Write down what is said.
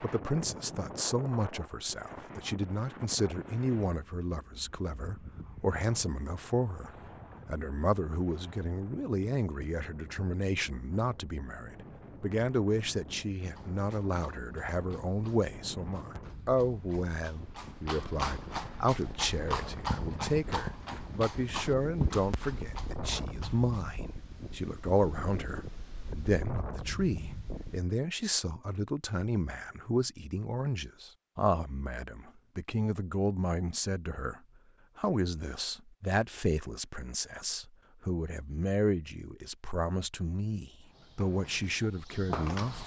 But the Princess thought so much of herself that she did not consider any one of her lovers clever or handsome enough for her, and her mother, who was getting really angry at her determination not to be married, began to wish that she had not allowed her to have her own way so much. "Oh, well," he replied, "out of charity I will take her, but be sure and don't forget that she is mine." She looked all around her, and then up the tree, and there she saw a little tiny man who was eating oranges. "Ah, madam," the King of the Gold Mine said to her, "how is this? That faithless princess who would have married you is promised to me, though what she should have cared enough